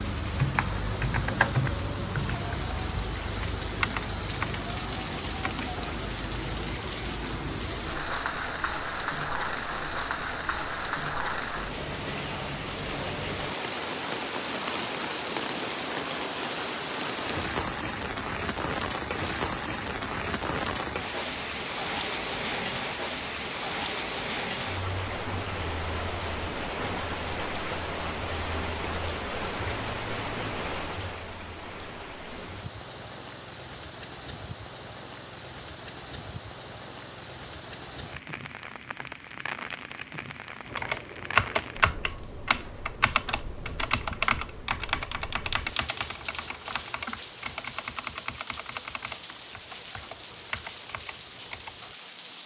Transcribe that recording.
(no speech)